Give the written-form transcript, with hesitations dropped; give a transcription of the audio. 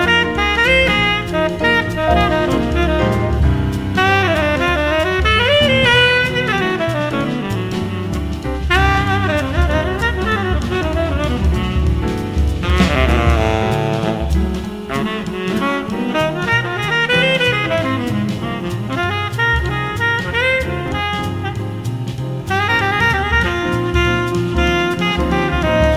(no speech)